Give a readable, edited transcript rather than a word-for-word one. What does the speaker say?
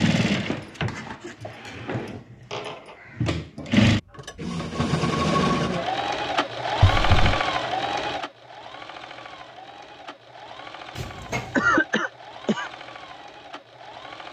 (no speech)